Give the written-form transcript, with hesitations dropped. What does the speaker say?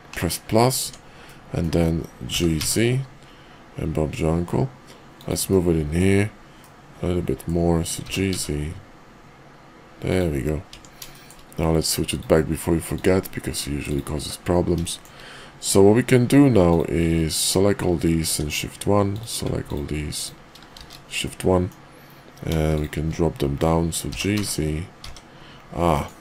press plus, and then GC, and Bob's your uncle. Let's move it in here a little bit more, so GC. There we go. Now let's switch it back before we forget, because it usually causes problems. So what we can do now is select all these and shift 1, select all these, shift 1, and we can drop them down, so GC.